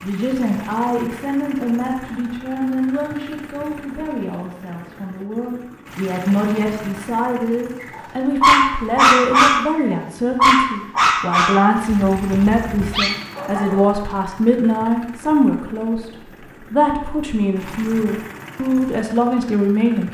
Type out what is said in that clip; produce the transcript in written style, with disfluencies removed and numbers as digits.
Bridget and I examined a map to determine where we should go to bury ourselves from the world. We had not yet decided, and we found pleasure in that very uncertainty. While glancing over the map, we said, as it was past midnight, some were closed. That put me in a fury. As long as they remained in